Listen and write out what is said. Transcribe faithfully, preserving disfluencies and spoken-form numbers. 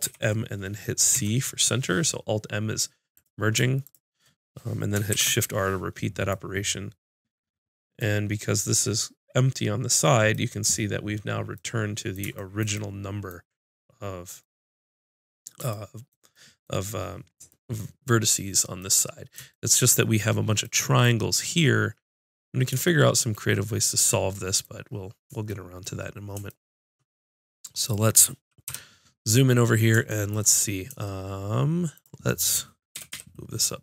M and then hit C for center. So Alt M is merging, um, and then hit Shift R to repeat that operation. And because this is empty on the side, you can see that we've now returned to the original number of uh, of, um, of vertices on this side. It's just that we have a bunch of triangles here, and we can figure out some creative ways to solve this, but we'll we'll get around to that in a moment. So let's zoom in over here and let's see. Um, let's move this up